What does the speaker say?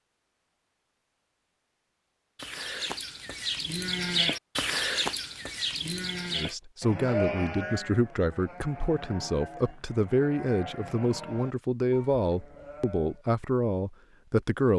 So gallantly did Mr. Hoopdriver comport himself up to the very edge of the most wonderful day of all, after all, that the girl